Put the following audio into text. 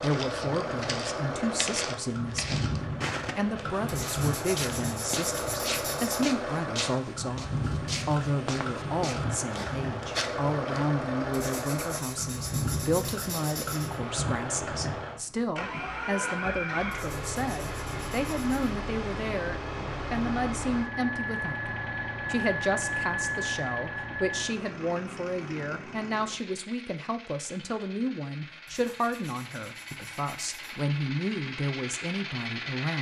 There were 4 brothers and 2 sisters in this family, and the brothers were bigger than the sisters, as many brothers always are. Although they were all the same age, all around them were their winter houses, built of mud and coarse grasses. Still, as the mother mud turtle said, they had known that they were there, and the mud seemed empty without them. She had just cast the shell, which she had worn for a year, and now she was weak and helpless until the new one should harden on her with a fuss, when he knew there was anybody around.